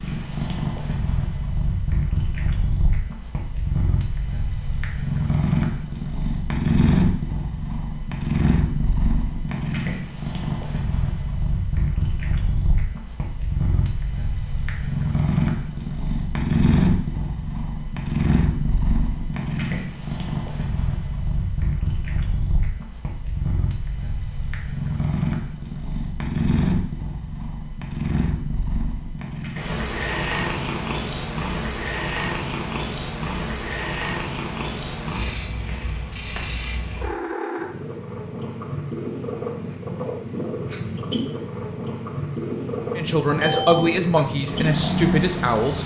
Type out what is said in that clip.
Children as ugly as monkeys and as stupid as owls.